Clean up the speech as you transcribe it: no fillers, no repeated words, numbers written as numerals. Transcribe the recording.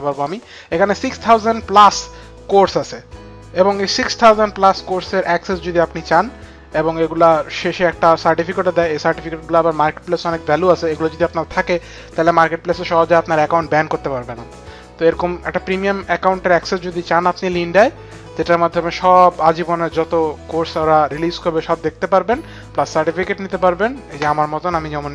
পারবো আমি। এখানে 6000 প্লাস কোর্স আছে এবং এই 6000 প্লাস কোর্সের অ্যাক্সেস যদি আপনি চান এবং এগুলা শেষে একটা সার্টিফিকেটও দেয়, এই সার্টিফিকেটগুলো আবার মার্কেট প্লেসে অনেক ভ্যালু আছে, এগুলো যদি আপনার থাকে তাহলে মার্কেট প্লেসে সহজে আপনার অ্যাকাউন্ট ব্যান করতে পারবে না। তো এরকম একটা প্রিমিয়াম অ্যাকাউন্টের অ্যাক্সেস যদি চান আপনি লিন্ডায়, যেটার মাধ্যমে সব আজীবনের যত কোর্স ওরা রিলিজ করবে সব দেখতে পারবেন, প্লাস সার্টিফিকেট নিতে পারবেন, এই যে আমার মতন আমি যেমন